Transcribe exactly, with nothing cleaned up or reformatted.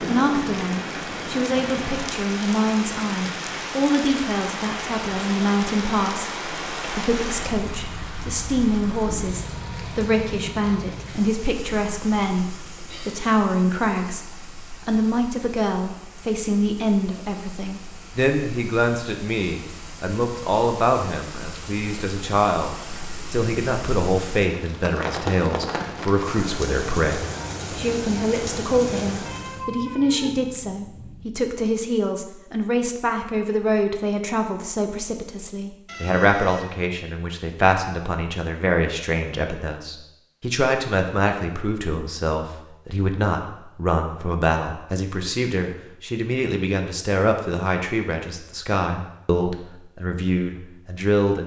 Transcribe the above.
and after then she was able to picture in her mind's eye all the details of that traveller in the mountain pass, the hoopless coach, the steaming horses, the rakish bandit and his picturesque men, the towering crags, and the mite of a girl facing the end of everything. Then he glanced at me, and looked all about him as pleased as a child. Still he could not put a whole faith in veterans' tales, for recruits were their prey. She opened her lips to call to him, but even as she did so, he took to his heels and raced back over the road they had travelled so precipitously. They had a rapid altercation in which they fastened upon each other various strange epithets. He tried to mathematically prove to himself that he would not run from a battle. As he perceived her, she had immediately begun to stare up through the high tree branches at the sky, drilled and reviewed and drilled and